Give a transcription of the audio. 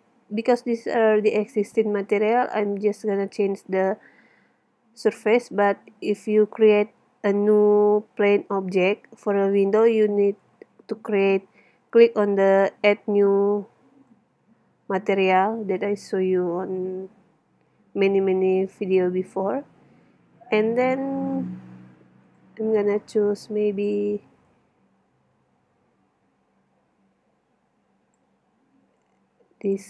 because these are the existing material, I'm just gonna change the surface. But if you create a new plane object for a window, you need to click on the add new material that I show you on many video before, and then I'm gonna choose maybe this